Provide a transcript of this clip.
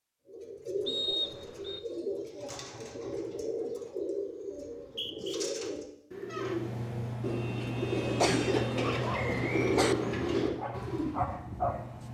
(no speech)